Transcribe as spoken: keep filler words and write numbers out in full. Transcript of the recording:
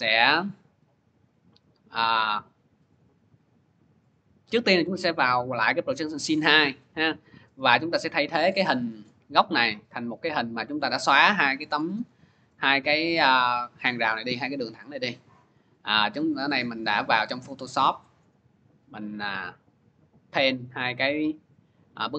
sẽ à, trước tiên là chúng ta sẽ vào lại cái projection scene hai ha, và chúng ta sẽ thay thế cái hình góc này thành một cái hình mà chúng ta đã xóa hai cái tấm hai cái uh, hàng rào này đi, hai cái đường thẳng này đi. À, chúng ở này mình đã vào trong Photoshop, mình uh, paint hai cái uh, bức